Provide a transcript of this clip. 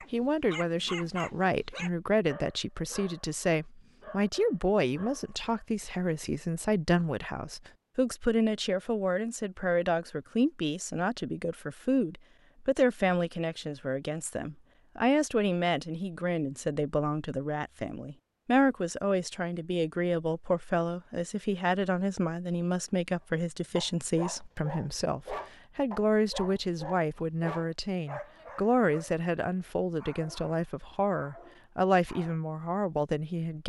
He wondered whether she was not right, and regretted that she proceeded to say, "My dear boy, you mustn't talk these heresies inside Dunwood House." Fuchs put in a cheerful word and said prairie dogs were clean beasts and ought to be good for food, but their family connections were against them. I asked what he meant, and he grinned and said they belonged to the rat family. Merrick was always trying to be agreeable, poor fellow, as if he had it on his mind that he must make up for his deficiencies from himself, had glories to which his wife would never attain, glories that had unfolded against a life of horror, a life even more horrible than he had